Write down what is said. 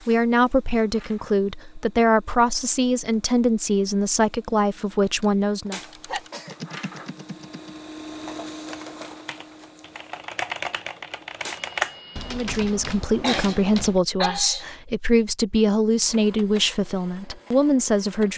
We are now prepared to conclude that there are processes and tendencies in the psychic life of which one knows nothing. A dream is completely comprehensible to us. It proves to be a hallucinated wish fulfillment. A woman says of her dream